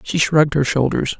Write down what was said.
She shrugged her shoulders.